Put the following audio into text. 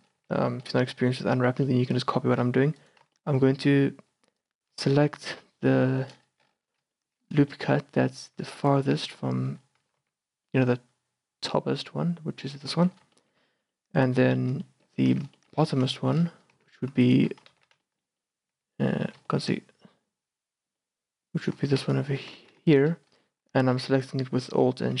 if you're not experienced with unwrapping, then you can just copy what I'm doing. I'm going to select the loop cut that's the farthest from, the toppest one, which is this one, and then the bottomest one, which would be which would be this one over here, and I'm selecting it with Alt and